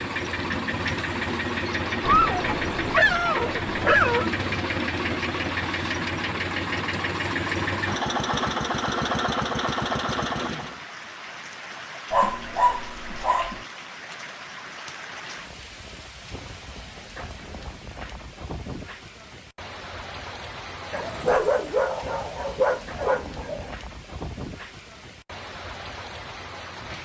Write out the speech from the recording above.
(no speech)